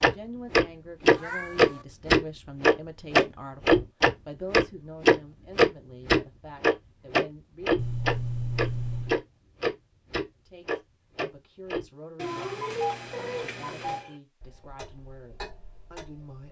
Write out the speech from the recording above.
Genuine anger can generally be distinguished from the imitation article by those who know him intimately by the fact that when reading takes of a curious rotary motion, which is adequately described in words. Finding my